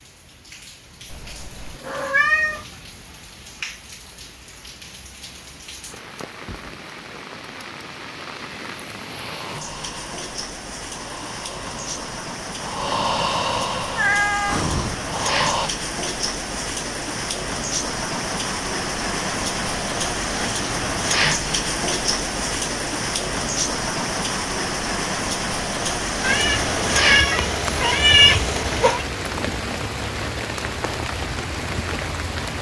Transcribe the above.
(no speech)